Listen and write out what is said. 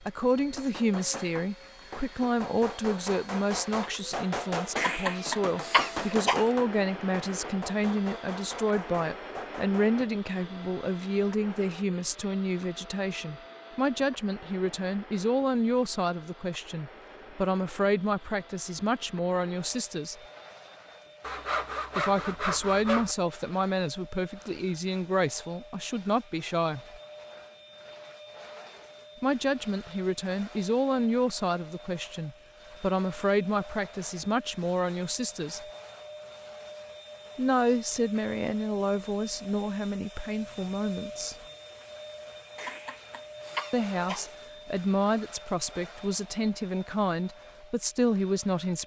According to the humus theory, quicklime ought to exert the most noxious influence upon the soil, because all organic matters contained in it are destroyed by it, and rendered incapable of yielding their humus to a new vegetation. "My judgment," he returned, "is all on your side of the question, but I'm afraid my practice is much more on your sister's. If I could persuade myself that my manners were perfectly easy and graceful, I should not be shy." "My judgment," he returned, "is all on your side of the question, but I'm afraid my practice is much more on your sister's." "No," said Marianne in a low voice, "nor how many painful moments." The house admired its prospect, was attentive and kind, but still he was not inspired.